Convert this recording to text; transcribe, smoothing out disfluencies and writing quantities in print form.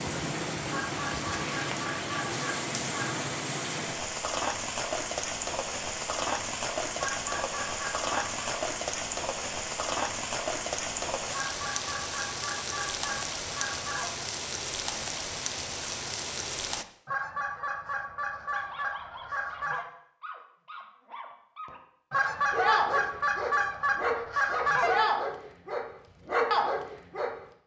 Help! Help!